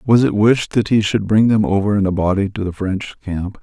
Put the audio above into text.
Was it wished that he should bring them over in a body to the French camp?